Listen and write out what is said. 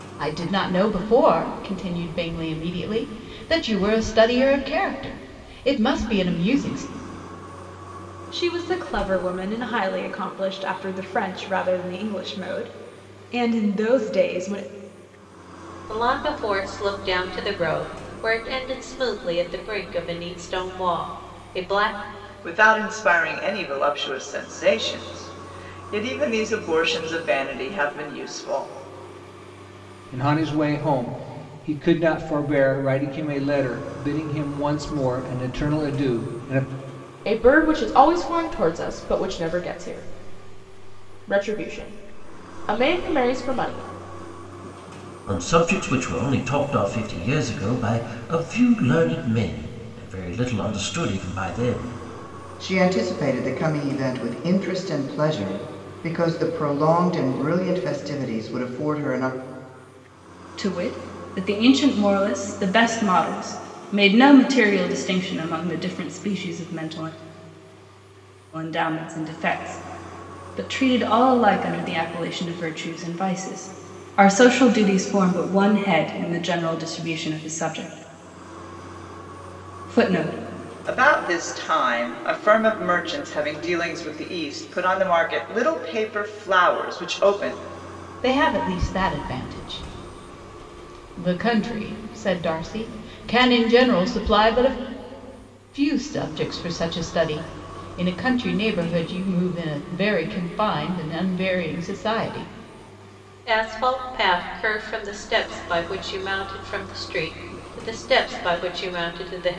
"I did not know before," continued Bingley immediately, "that you were a studier of character. It must be an amusing study." She was a clever woman, and highly accomplished after the French rather than the English mode, and in those days when the lawn before it sloped down to the road, where it ended smoothly at the brink of a neat stone wall, without inspiring any voluptuous sensations. Yet even these abortions of vanity have been useful. And on his way home he could not forbear writing him a letter, bidding him once more an eternal adieu, and a bird which is always flying towards us, but which never gets here. Retribution. A man who marries for money. On subjects which were only talked of 50 years ago by a few learned men, and very little understood even by them. She anticipated the coming event with interest and pleasure, because the prolonged and brilliant festivities would afford her an opportunity. To wit, that the ancient moralists, the best models, made no material distinction among the different species of mental endowments and defects, but treated all alike under the appellation of virtues and vices. Our social duties form but one head in the general distribution of the subject. Footnote. About this time, a firm of merchants having dealings with the East put on the market little paper flowers which open. They have at least that advantage. "The country," said Darcy, "can in general supply but a few subjects for such a study. In a country neighborhood you move in a very confined and unvarying society." Asphalt path curved from the steps by which you mounted from the street to the steps by which you mounted to the